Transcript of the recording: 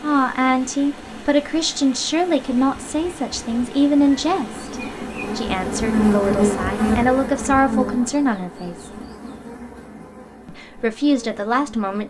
Ah, Auntie, but a Christian surely could not say such things even in jest, she answered with a little sigh and a look of sorrowful concern on her face. Refused at the last moment